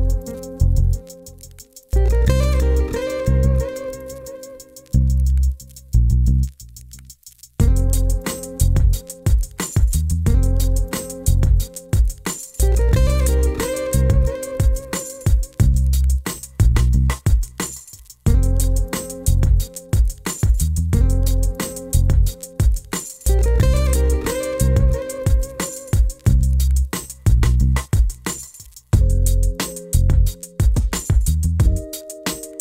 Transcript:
(no speech)